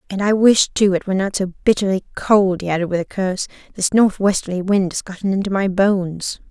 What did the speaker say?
And I wish, too, it were not so bitterly cold, he added with a curse. This northwesterly wind has gotten into my bones.